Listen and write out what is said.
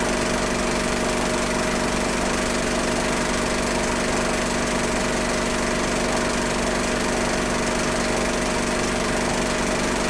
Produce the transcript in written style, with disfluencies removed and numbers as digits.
(no speech)